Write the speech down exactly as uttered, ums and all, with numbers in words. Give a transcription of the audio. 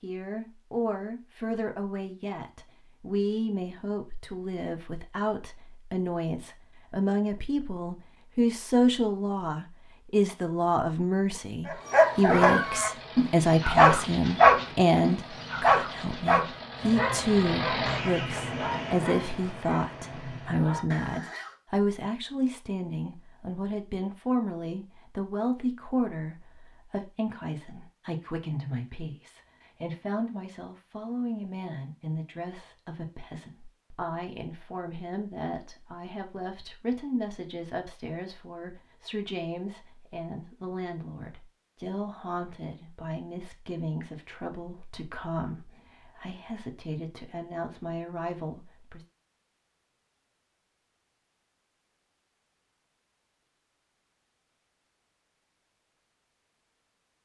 Here, or further away yet, we may hope to live without annoyance among a people whose social law is the law of mercy. He wakes as I pass him, and, God help me, he too looks as if he thought I was mad. I was actually standing on what had been formerly the wealthy quarter of Enkhuizen. I quickened my pace and found myself following a man in the dress of a peasant. I inform him that I have left written messages upstairs for Sir James and the landlord. Still haunted by misgivings of trouble to come, I hesitated to announce my arrival.